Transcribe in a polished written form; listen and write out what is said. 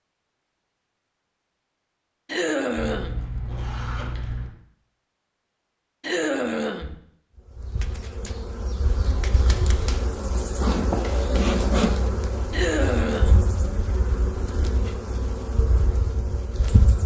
(no speech)